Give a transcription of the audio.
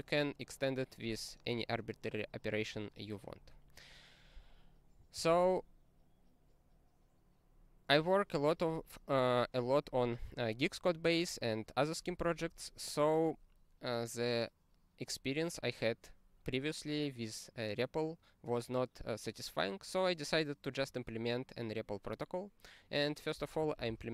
You can extend it with any arbitrary operation you want. So I work a lot on Geeks Codebase and other scheme projects, so the experience I had previously with REPL was not satisfying, so I decided to just implement an REPL protocol. And first of all, I implemented